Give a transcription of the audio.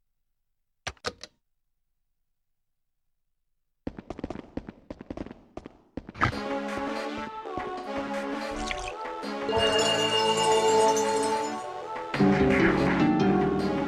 (no speech)